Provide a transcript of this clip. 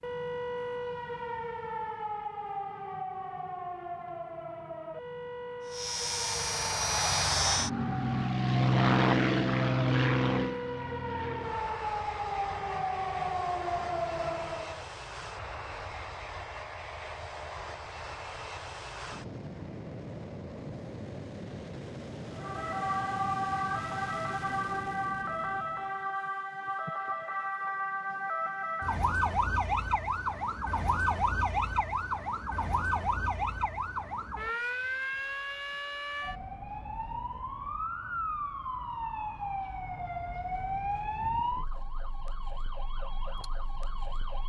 (no speech)